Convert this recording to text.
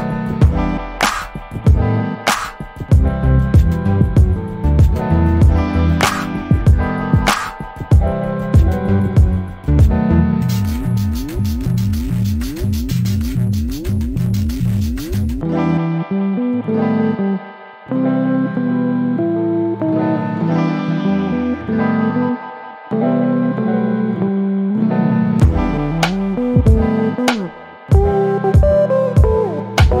(no speech)